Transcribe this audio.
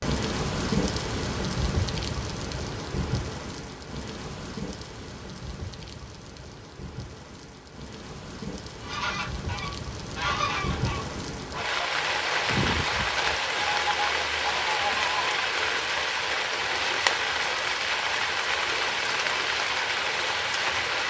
(no speech)